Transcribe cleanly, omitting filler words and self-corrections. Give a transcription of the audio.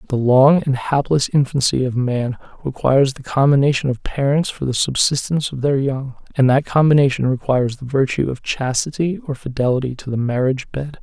The long and hapless infancy of man requires the combination of parents for the subsistence of their young, and that combination requires the virtue of chastity or fidelity to the marriage bed.